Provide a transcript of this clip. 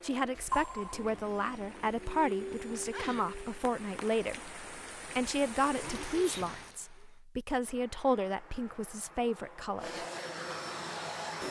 She had expected to wear the latter at a party which was to come off a fortnight later, and she had got it to please Lawrence, because he had told her that pink was his favorite color.